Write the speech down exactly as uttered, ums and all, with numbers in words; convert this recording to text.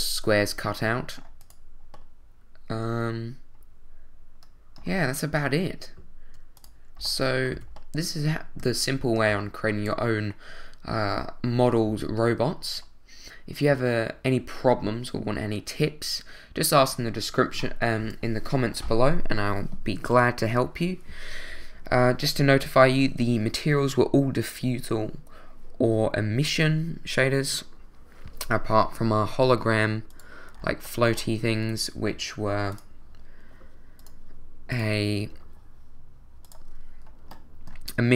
squares cut out. Um, yeah, that's about it. So this is the simple way on creating your own uh, modeled robots. If you have uh, any problems or want any tips, just ask in the description, um, in the comments below, and I'll be glad to help you. Uh, just to notify you, the materials were all diffusal or emission shaders, apart from our hologram, like floaty things, which were a